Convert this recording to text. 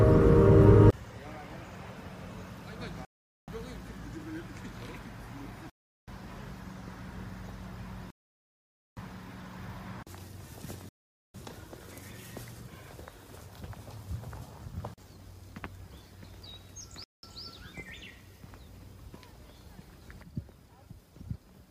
(no speech)